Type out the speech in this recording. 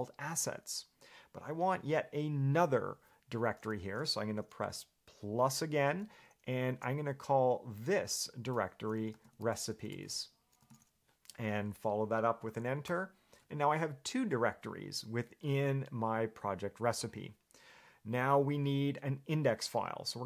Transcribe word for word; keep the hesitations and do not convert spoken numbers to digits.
assets. But I want yet another directory here, so I'm going to press plus again, and I'm going to call this directory recipes. And follow that up with an enter. And now I have two directories within my project recipe. Now we need an index file. So we're